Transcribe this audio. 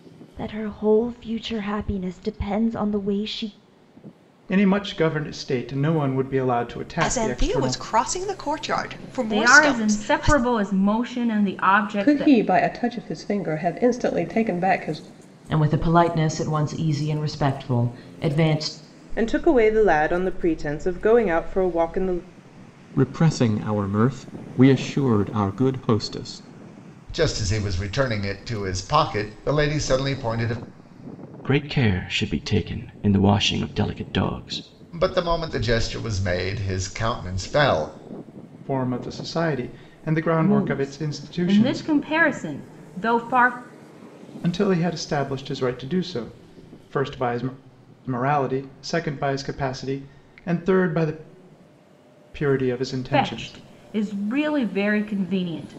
that her whole future happiness depends on the way she... In a much governed estate, no one would be allowed to attack as Anthea was crossing the courtyard for more stones. They are as inseparable as motion and the object. Could he, by a touch of his finger, have instantly taken back his... And with a politeness at once easy and respectful, advanced... and took away the lad on the pretense of going out for a walk in the... Repressing our mirth, we assured our good hostess. Just as he was returning it to his pocket, the lady suddenly pointed a... Great care should be taken in the washing of delicate dogs. But the moment the gesture was made, his countenance fell. Form of the society, and the groundwork of its institutions. In this comparison, though far... Until he had established his right to do so. First by his morality, second by his capacity, and third by the purity of his intentions. Is really very convenient.